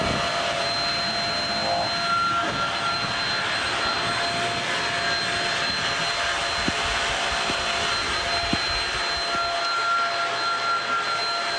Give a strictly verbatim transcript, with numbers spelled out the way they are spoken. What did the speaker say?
(no speech)